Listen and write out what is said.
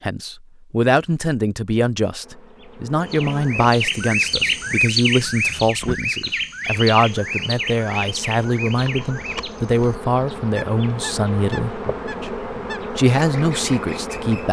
Hence, without intending to be unjust, is not your mind biased against us because you listened to false witnesses? Every object that met their eye sadly reminded them that they were far from their own sunny Italy. She has no secrets to keep back.